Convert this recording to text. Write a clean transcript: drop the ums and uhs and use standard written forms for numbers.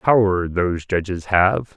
power those judges have